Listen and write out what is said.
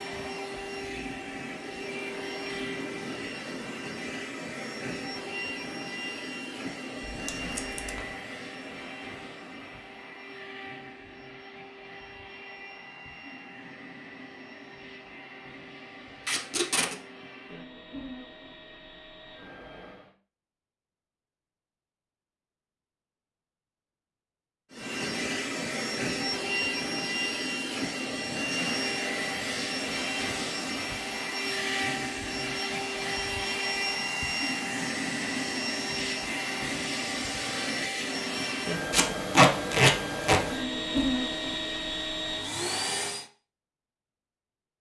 (no speech)